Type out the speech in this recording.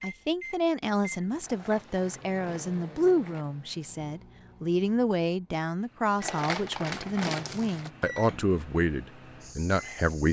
"I think that Aunt Allison must have left those arrows in the blue room," she said, leading the way down the cross hall which went to the north wing. "I ought to have waited, and not have wasted